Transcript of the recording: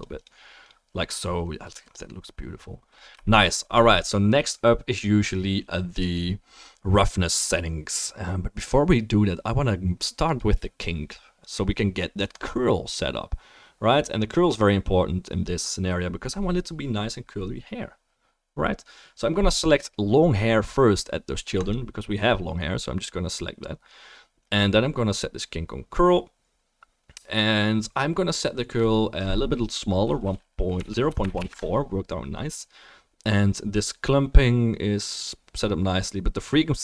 little bit. Like so. I think that looks beautiful. Nice. All right, so next up is usually the roughness settings. But before we do that, I want to start with the kink so we can get that curl set up, right? And the curl is very important in this scenario because I want it to be nice and curly hair, right? So I'm going to select long hair first at those children because we have long hair. So I'm just going to select that. And then I'm going to set this kink on curl. And I'm going to set the curl a little bit smaller, 0.14, worked out nice. And this clumping is set up nicely, but the frequency